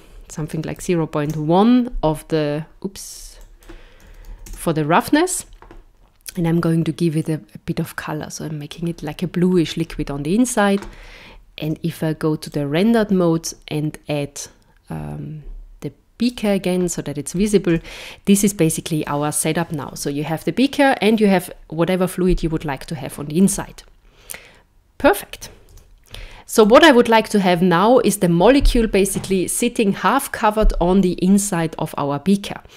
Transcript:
something like 0.1 of the, for the roughness. And I'm going to give it a bit of color. So I'm making it like a bluish liquid on the inside. And if I go to the rendered mode and add the beaker again so that it's visible, this is basically our setup now. So you have the beaker and you have whatever fluid you would like to have on the inside. Perfect. So what I would like to have now is the molecule basically sitting half covered on the inside of our beaker.